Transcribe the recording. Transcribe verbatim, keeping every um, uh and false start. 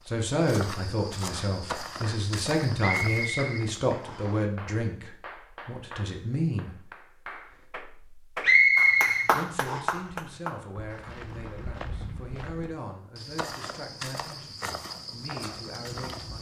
So so, I thought to myself, this is the second time he has suddenly stopped at the word drink. What does it mean? Winfield seemed himself aware of having made a lapse, for he hurried on, as though to distract my attention from me to arrogate my